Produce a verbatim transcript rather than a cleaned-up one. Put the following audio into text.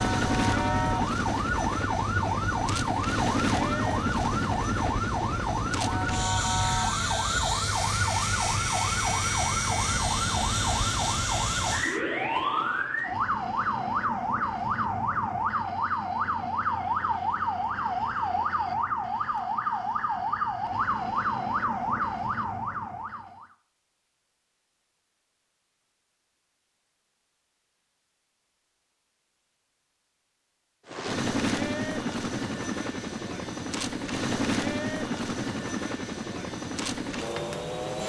(no speech)